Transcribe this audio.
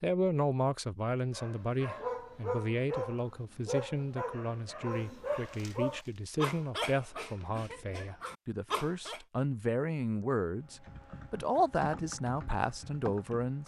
There were no marks of violence on the body, and with the aid of a local physician, the coroner's jury quickly reached a decision of death from heart failure. To the first unvarying words, but all that is now past and over, and